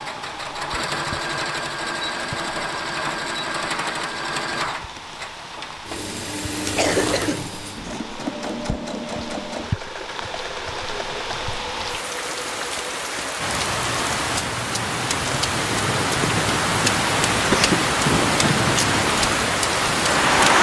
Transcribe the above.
(no speech)